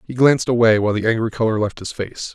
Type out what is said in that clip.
He glanced away while the angry color left his face.